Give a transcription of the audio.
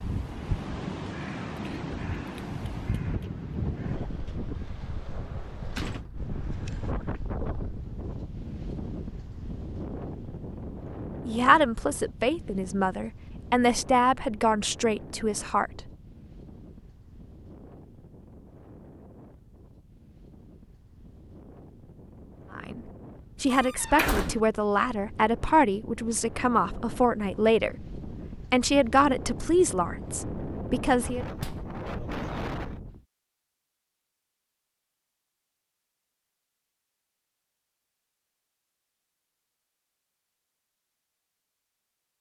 He had implicit faith in his mother, and the stab had gone straight to his heart. She had expected to wear the latter at a party which was to come off a fortnight later, and she had got it to please Lawrence, because he had...